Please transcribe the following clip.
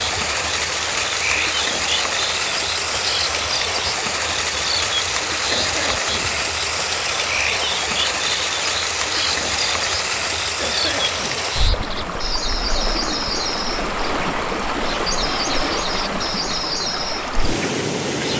(no speech)